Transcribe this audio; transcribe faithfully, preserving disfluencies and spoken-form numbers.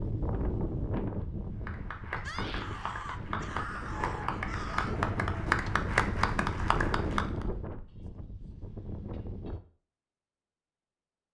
(no speech)